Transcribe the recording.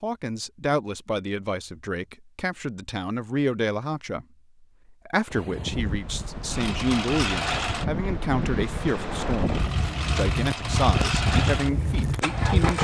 Hawkins, doubtless by the advice of Drake, captured the town of Rio de la Hacha, after which he reached Saint-Jean-d'Oyonne, having encountered a fearful storm, gigantic size, and having feet 18 inches